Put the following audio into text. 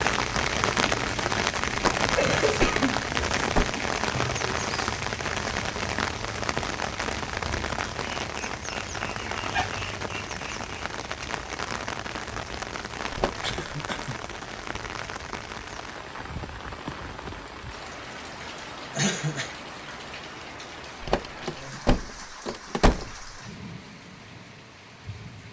(no speech)